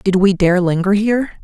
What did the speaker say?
Did we dare linger here?